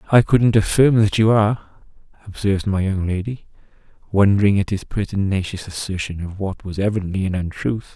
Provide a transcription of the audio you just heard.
"I couldn't affirm that you are," observed my young lady, wondering at his pertinacious assertion of what was evidently an untruth.